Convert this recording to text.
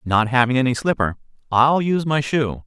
Not having any slipper, I'll use my shoe.